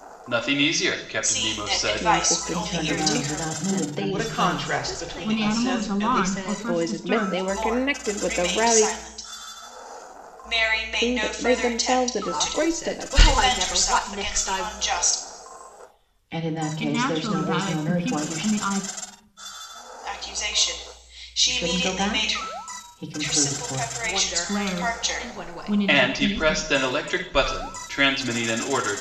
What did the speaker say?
Nothing easier, Captain Nemo said. What a contrast between when animals alarm boys admit they were connected with the rally. Mary made no further themselves a disgrace to them. Oh, I never what next I just. And in that case, there's no reason on earth why we should. Accusation. She immediately made her simple preparation for departure. And he pressed an electric button, transmitting an order